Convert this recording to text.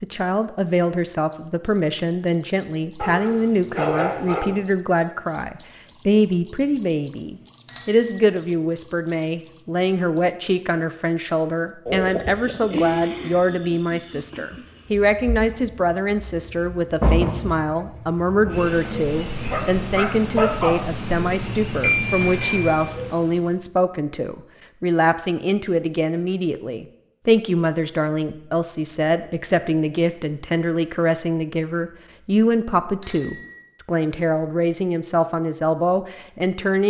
The child availed herself of the permission, then gently, patting the newcomer, repeated her glad cry, "Baby, pretty baby." "It is good of you," whispered May, laying her wet cheek on her friend's shoulder, "and I'm ever so glad you're to be my sister." He recognized his brother and sister with a faint smile, a murmured word or two, then sank into a state of semi-stupor, from which he roused only when spoken to, relapsing into it again immediately. "Thank you, mother's darling," Elsie said, accepting the gift and tenderly caressing the giver. "You and Papa, too," exclaimed Harold, raising himself on his elbow, and turning